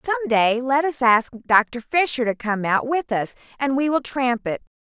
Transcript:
Someday, let us ask Dr. Fisher to come out with us, and we will tramp it.